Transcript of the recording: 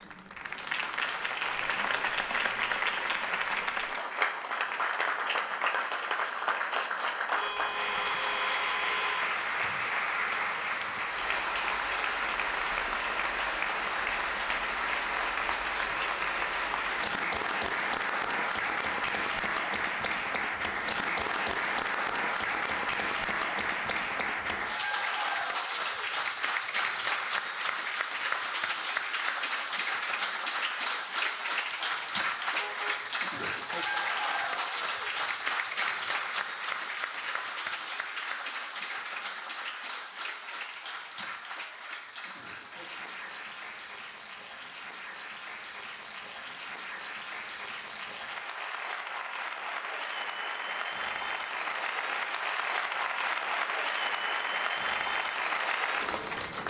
(no speech)